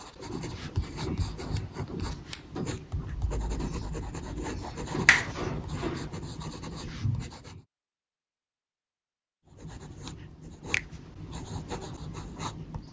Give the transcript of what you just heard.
(no speech)